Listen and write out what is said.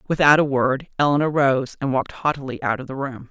Without a word, Eleanor rose and walked haughtily out of the room.